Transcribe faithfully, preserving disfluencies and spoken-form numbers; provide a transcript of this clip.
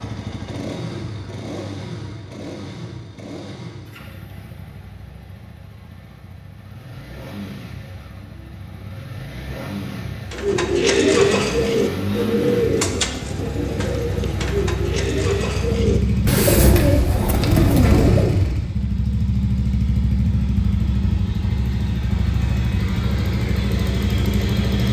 (no speech)